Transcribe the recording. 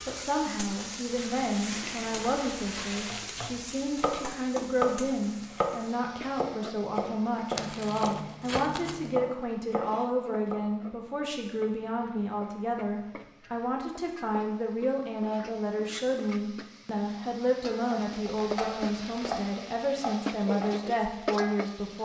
But somehow, even then, when I wasn't with her, she seemed to kind of grow dim, and not count for so awful much after all. I wanted to get acquainted all over again before she grew beyond me altogether. I wanted to find the real Anna the letters showed me. Anna had lived alone at the old Williams homestead ever since their mother's death 4 years before.